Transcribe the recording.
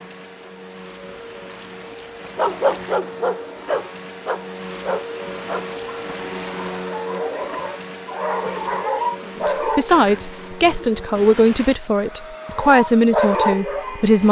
Besides, Guest and Co were going to bid for it. Quiet a minute or two, but his